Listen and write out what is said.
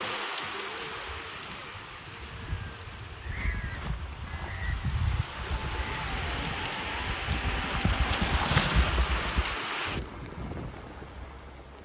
(no speech)